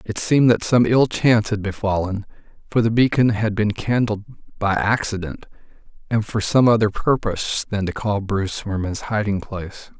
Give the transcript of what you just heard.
It seemed that some ill chance had befallen, for the beacon had been kindled by accident, and for some other purpose than to call Bruce from his hiding place.